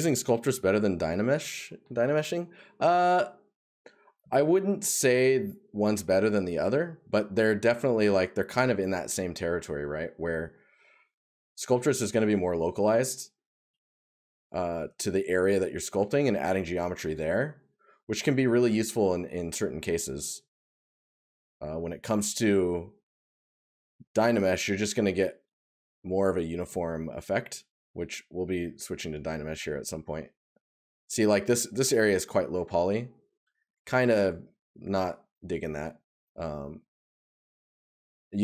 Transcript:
Using Sculptress better than Dynameshing? I wouldn't say one's better than the other, but they're definitely like, they're kind of in that same territory, right? Where Sculptress is going to be more localized to the area that you're sculpting and adding geometry there, which can be really useful in certain cases. When it comes to Dynamesh, you're just going to get more of a uniform effect, which we'll be switching to Dynamesh here at some point. See, like this area is quite low poly. Kind of not digging that.